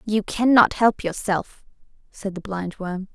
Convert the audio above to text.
"You cannot help yourself," said the Blindworm.